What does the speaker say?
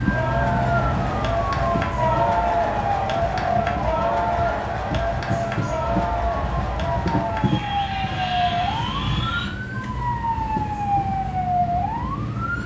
(no speech)